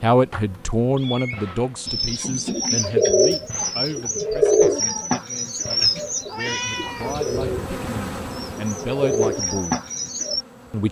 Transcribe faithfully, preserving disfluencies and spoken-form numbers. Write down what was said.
how it had torn one of the dogs to pieces and had leaped over the precipice into Batman's face, where it had cried like a pig and bellowed like a bull.